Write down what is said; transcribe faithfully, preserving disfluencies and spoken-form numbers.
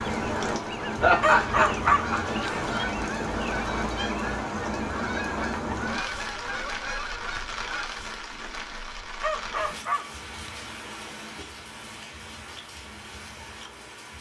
(no speech)